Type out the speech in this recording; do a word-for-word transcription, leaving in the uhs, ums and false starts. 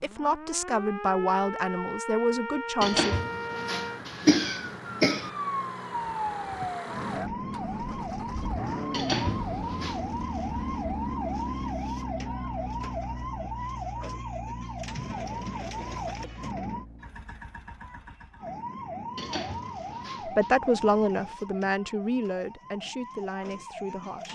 If not discovered by wild animals, there was a good chance of But that was long enough for the man to reload and shoot the lioness through the heart.